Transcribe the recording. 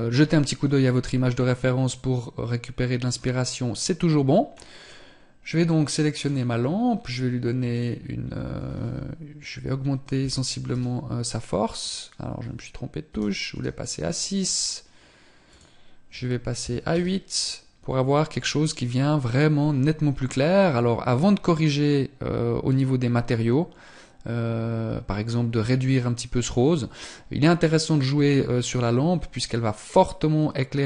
jeter un petit coup d'œil à votre image de référence pour récupérer de l'inspiration, c'est toujours bon. Je vais donc sélectionner ma lampe, je vais lui donner je vais augmenter sensiblement sa force. Alors je me suis trompé de touche, je voulais passer à 6. Je vais passer à 8 pour avoir quelque chose qui vient vraiment nettement plus clair. Alors avant de corriger au niveau des matériaux, par exemple de réduire un petit peu ce rose, il est intéressant de jouer sur la lampe puisqu'elle va fortement éclairer